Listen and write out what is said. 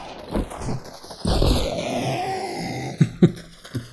(no speech)